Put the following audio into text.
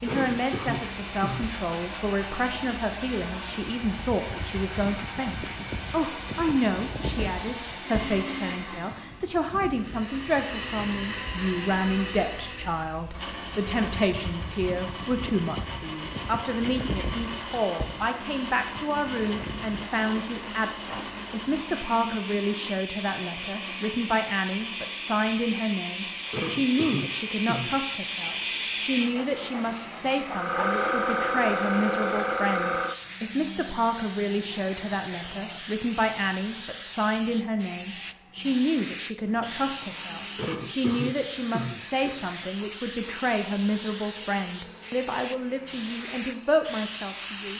In her immense effort for self-control, for repression of her feelings, she even thought that she was going to faint. "Oh, I know," she added, her face turning pale, "that you're hiding something dreadful from me." "You ran in debt, child. The temptations here were too much for you. After the meeting at East Hall, I came back to our room and found you absent." If Mr. Parker really showed her that letter, written by Annie but signed in her name, she knew that she could not trust herself. She knew that she must say something which would betray her miserable friend. If Mr. Parker really showed her that letter, written by Annie but signed in her name, she knew that she could not trust herself. She knew that she must say something which would betray her miserable friend. "If I will live for you and devote myself to you,"